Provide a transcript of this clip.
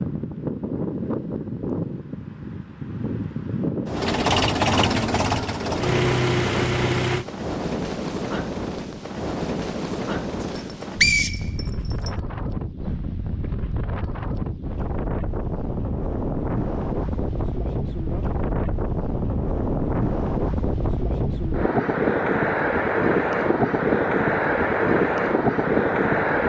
Was machst denn du da? Was machst denn du da?